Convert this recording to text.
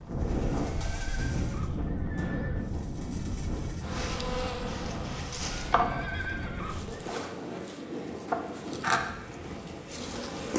(no speech)